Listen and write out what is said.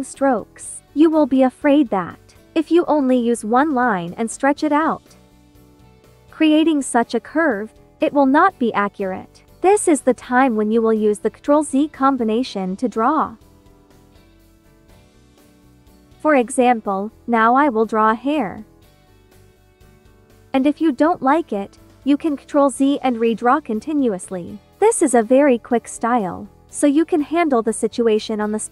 strokes. You will be afraid that if you only use one line and stretch it out, creating such a curve, it will not be accurate. This is the time when you will use the Ctrl-Z combination to draw. For example, now I will draw a hair. And if you don't like it, you can Ctrl-Z and redraw continuously. This is a very quick style, so you can handle the situation on the spot.